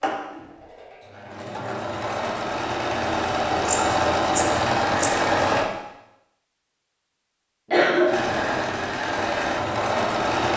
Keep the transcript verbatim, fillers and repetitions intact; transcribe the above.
(no speech)